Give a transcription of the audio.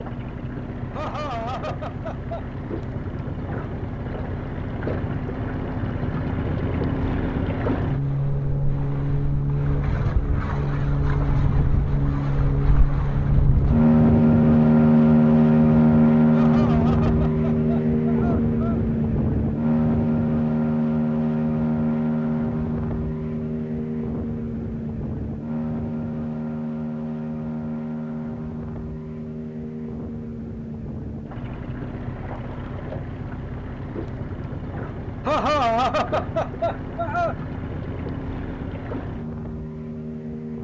Ha ha!